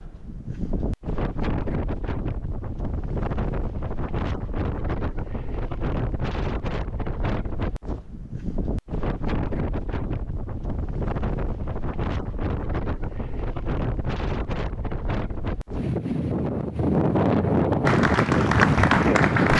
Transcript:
(no speech)